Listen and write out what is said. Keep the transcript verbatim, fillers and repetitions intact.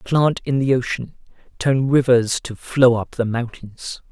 plant in the ocean, turn rivers to flow up the mountains.